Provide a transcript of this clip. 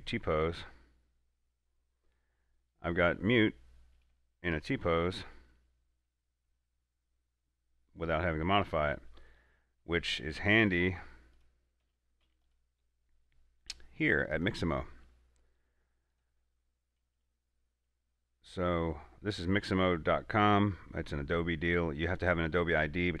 T-pose. I've got mute in a T-pose without having to modify it, which is handy here at Mixamo. So this is Mixamo.com. It's an Adobe deal. You have to have an Adobe ID, but